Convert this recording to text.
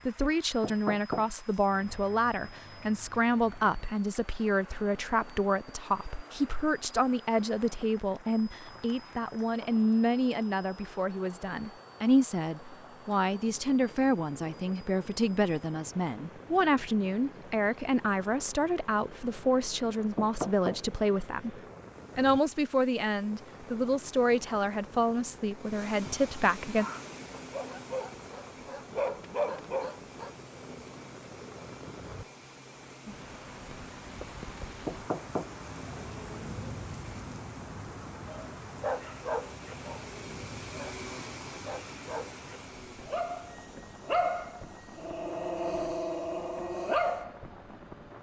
The 3 children ran across the barn to a ladder and scrambled up and disappeared through a trap door at the top. He perched on the edge of the table and ate that one and many another before he was done. And he said, "Why, these tender fair ones, I think, bear fatigue better than us men." One afternoon, Eric and Ivra started out for the Forest Children's moss village to play with them. And almost before the end, the little storyteller had fallen asleep with her head tipped back against